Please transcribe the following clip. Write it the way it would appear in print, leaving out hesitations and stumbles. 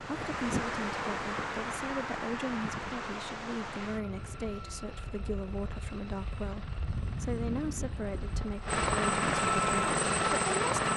After consulting together, they decided that Ojo and his party should leave the very next day to search for the gill of water from a dark well. So they now separated to make preparations for the journey. But they must